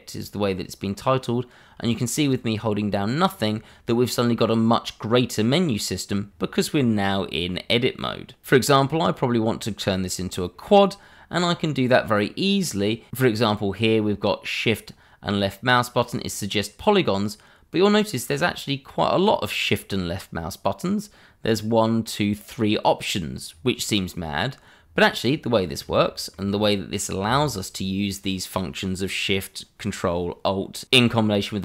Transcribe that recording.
is the way that it's been titled, and you can see with me holding down nothing that we've suddenly got a much greater menu system because we're now in edit mode. For example, I probably want to turn this into a quad, and I can do that very easily. For example, here we've got shift and left mouse button is suggest polygons, but you'll notice there's actually quite a lot of shift and left mouse buttons. There's 1, 2, 3 options, which seems mad. But actually, the way this works, and the way that this allows us to use these functions of shift, control, alt, in combination with